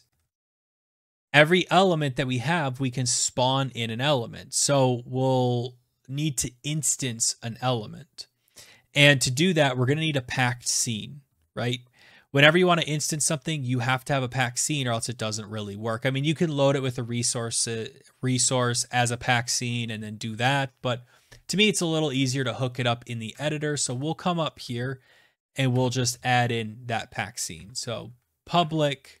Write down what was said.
every element that we have, we can spawn in an element. So we'll need to instance an element. And to do that, we're going to need a packed scene, right? Whenever you want to instance something, you have to have a packed scene or else it doesn't really work. I mean, you can load it with a resource as a packed scene and then do that. But to me, it's a little easier to hook it up in the editor. So we'll come up here and we'll just add in that packed scene. So public